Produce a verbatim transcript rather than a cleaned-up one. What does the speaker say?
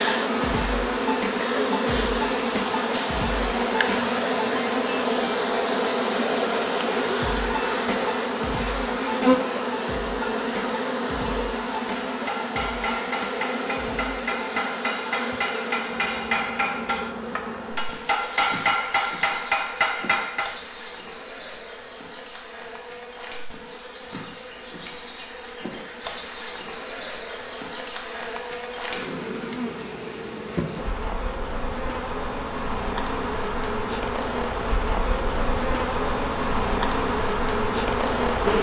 (no speech)